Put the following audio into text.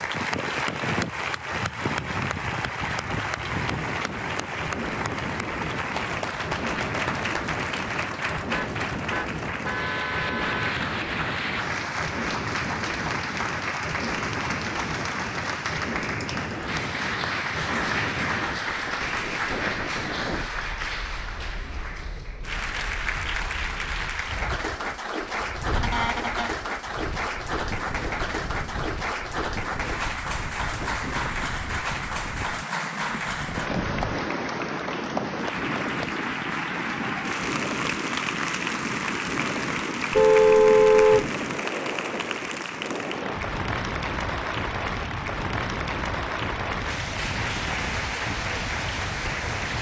(no speech)